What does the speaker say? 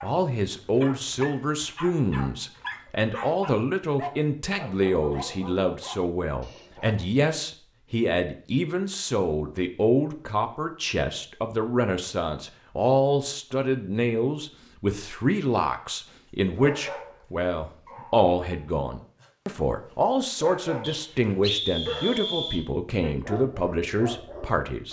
all his old silver spoons, and all the little intaglios he loved so well. And yes, he had even sold the old copper chest of the Renaissance, all studded nails with 3 locks, in which, well, all had gone. Therefore, all sorts of distinguished and beautiful people came to the publisher's parties.